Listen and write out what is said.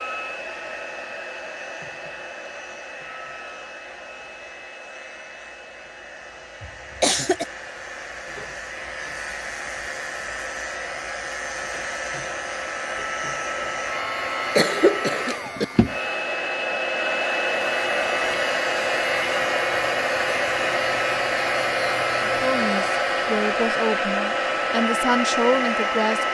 Was openen en de sun shone in the grass